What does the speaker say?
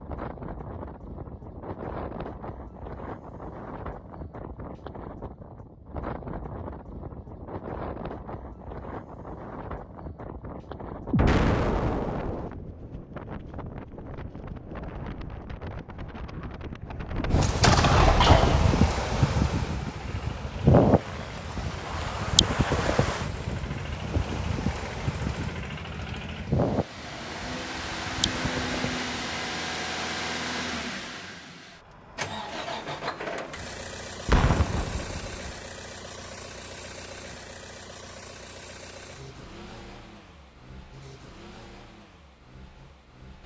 (no speech)